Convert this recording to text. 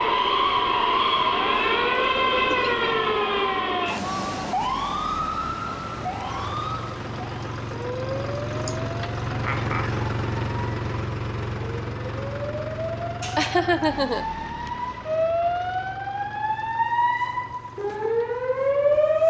(no speech)